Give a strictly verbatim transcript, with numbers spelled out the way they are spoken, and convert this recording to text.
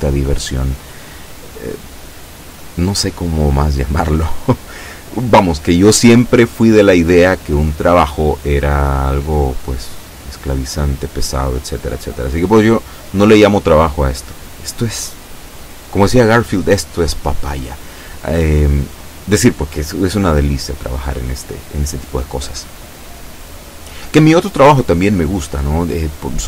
diversión, eh, no sé cómo más llamarlo. Vamos, que yo siempre fui de la idea que un trabajo era algo pues esclavizante, pesado, etcétera, etcétera. Así que pues yo no le llamo trabajo a esto. Esto es, como decía Garfield, esto es papaya. Eh, decir, porque es, es una delicia trabajar en este, en este tipo de cosas. Que mi otro trabajo también me gusta, ¿no? De,